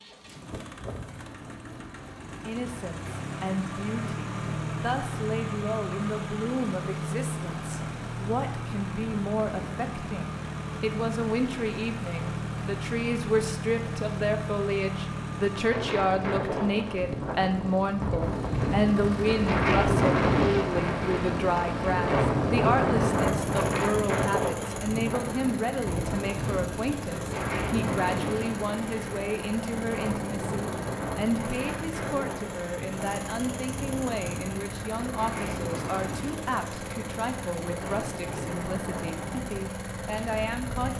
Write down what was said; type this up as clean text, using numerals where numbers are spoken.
Innocence and beauty, thus laid low in the bloom of existence. What can be more affecting? It was a wintry evening. The trees were stripped of their foliage. The churchyard looked naked and mournful, and the wind rustled coolly through the dry grass. The artlessness of rural habits enabled him readily to make her acquaintance. He gradually won his way into her intimacy, and paid his court to her in that unthinking way in which young officers are too apt to trifle with rustic simplicity. And I am conscious